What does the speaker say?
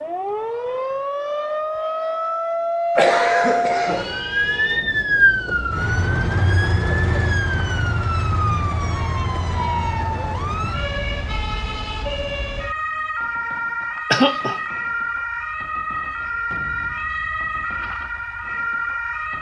(no speech)